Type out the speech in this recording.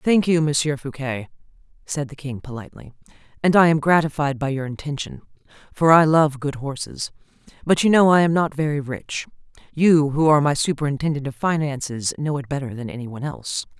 "Thank you, Monsieur Fouquet," said the king politely, "and I am gratified by your intention, for I love good horses. But you know I am not very rich. You, who are my superintendent of finances, know it better than anyone else.